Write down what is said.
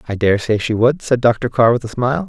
"I dare say she would," said Dr. Carr with a smile.